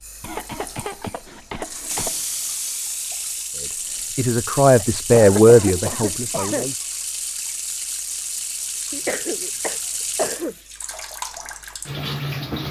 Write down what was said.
It is a cry of despair worthy of the helpless old age.